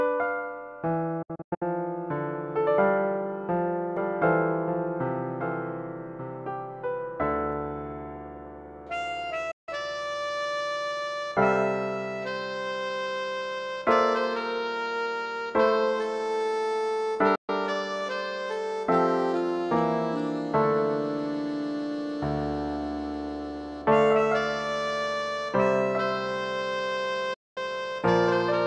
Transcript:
(no speech)